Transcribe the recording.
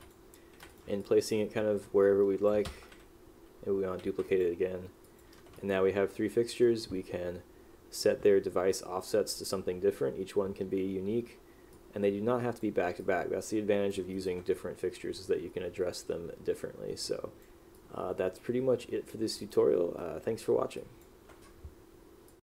and placing it kind of wherever we'd like. And we want to duplicate it again. And now we have 3 fixtures. We can set their device offsets to something different. Each one can be unique, and they do not have to be back to back. That's the advantage of using different fixtures, is that you can address them differently. So that's pretty much it for this tutorial. Thanks for watching.